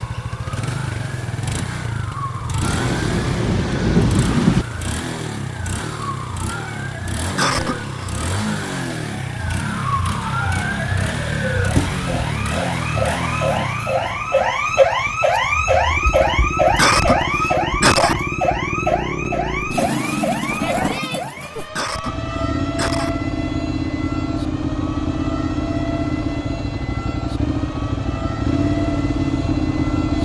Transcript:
(no speech)